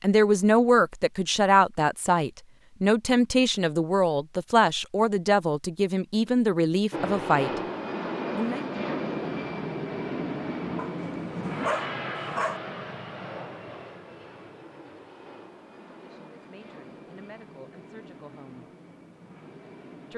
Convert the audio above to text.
and there was no work that could shut out that sight, no temptation of the world, the flesh, or the devil to give him even the relief of a fight. Matron in a medical and surgical home.